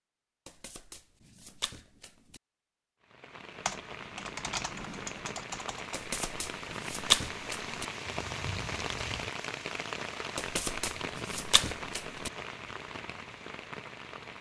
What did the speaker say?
(no speech)